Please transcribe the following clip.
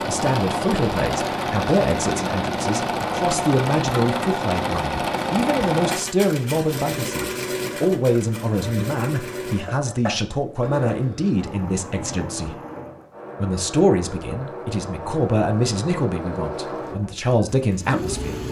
Standard photoplays have their exits and entrances across the imaginary footlight line. Even in the most stirring modern fantasies, always an orotund man, he has the Chautauqua manner indeed in this exigency. When the stories begin, it is Micawber and Mrs. Nickleby we want, and the Charles Dickens atmosphere.